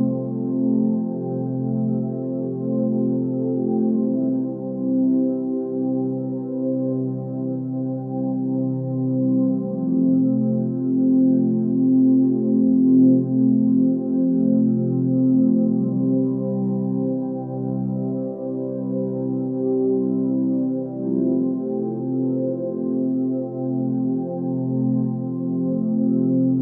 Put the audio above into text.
(no speech)